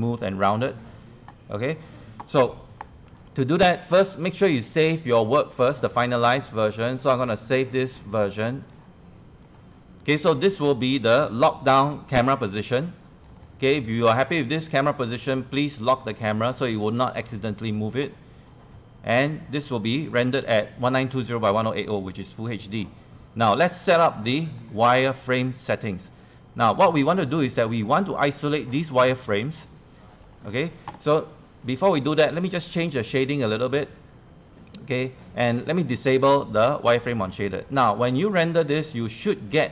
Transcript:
smooth and rounded. Okay, so to do that, first make sure you save your work first, the finalized version. So I'm going to save this version. Okay, so this will be the lockdown camera position. Okay, if you are happy with this camera position, please lock the camera so you will not accidentally move it. And this will be rendered at 1920 by 1080, which is Full HD. Now let's set up the wireframe settings. Now what we want to do is that we want to isolate these wireframes. Okay, so before we do that, let me just change the shading a little bit. Okay, and let me disable the wireframe on shaded. Now when you render this, you should get